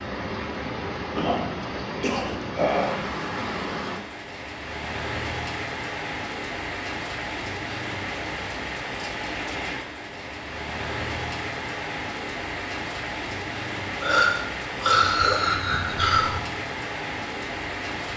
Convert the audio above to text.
(no speech)